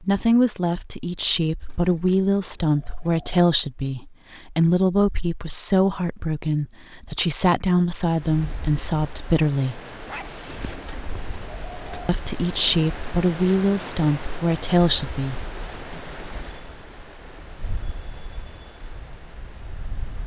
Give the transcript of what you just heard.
Nothing was left to each sheep but a wee little stump where a tail should be, and Little Bo Peep was so heartbroken that she sat down beside them and sobbed bitterly. Left to each sheep but a wee little stump where a tail should be.